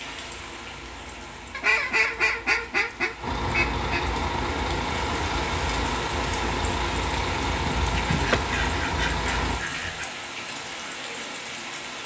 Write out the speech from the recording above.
(no speech)